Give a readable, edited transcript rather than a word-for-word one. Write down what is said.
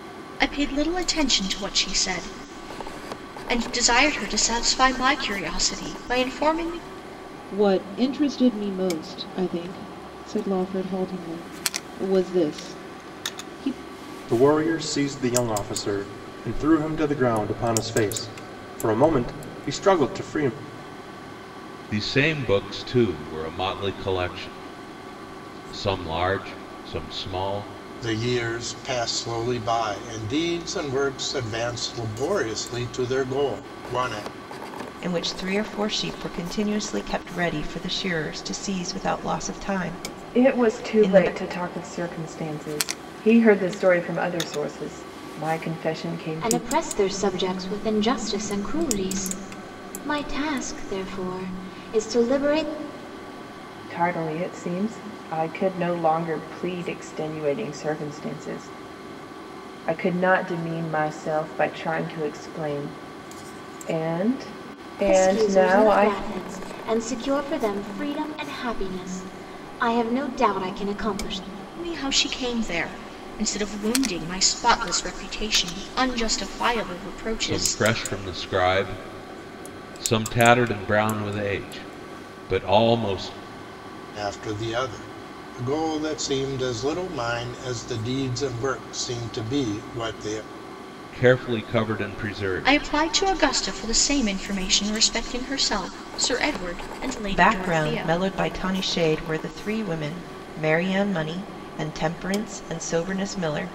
I paid little attention to what she said, and desired her to satisfy my curiosity by informing me. What interested me most, I think, said Lawford haltingly, was this. The warrior seized the young officer and threw him to the ground upon his face. For a moment, he struggled to free him. These same books, too, were a motley collection. Some large, some small. The years passed slowly by, and deeds and works advanced laboriously to their goal, one act, in which 3 or 4 sheep were continuously kept ready for the shearers to seize without loss of time. It was too late to talk of circumstances. He heard the story from other sources. My confession came and oppressed their subjects with injustice and cruelties. My task, therefore, is to liberate... Tardily, it seems. I could no longer plead extenuating circumstances. I could not demean myself by trying to explain. And now and secure for them freedom and happiness. I have no doubt I can accomplish them. Tell me how she came there, instead of wounding my spotless reputation with unjustifiable reproaches. Some fresh from the scribe, some tattered and brown with age, but almost after the other. A goal that seemed as little mine as the deeds and work seemed to be what they are. Carefully covered and preserved. I applied to Augusta for the same information respecting herself, Sir Edward, and Lady Background Dorothea. Mellowed by tawny shade were the 3 women, Mary Ann Money, and Temperance and Soberness Miller.